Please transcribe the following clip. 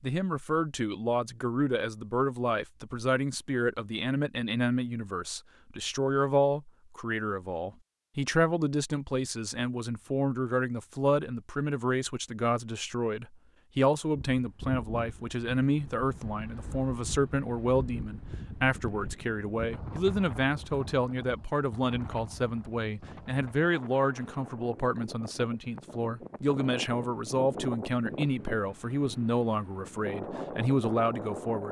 The hymn referred to lauds Garuda as the bird of life, the presiding spirit of the animate and inanimate universe, destroyer of all, creator of all. He traveled to distant places and was informed regarding the flood and the primitive race which the gods destroyed. He also obtained the plant of life, which his enemy, the Earth Lion, in the form of a serpent or well demon, afterwards carried away. He lived in a vast hotel near that part of London called 7th Way, and had very large and comfortable apartments on the 17th floor. Gilgamesh, however, resolved to encounter any peril, for he was no longer afraid, and he was allowed to go forward.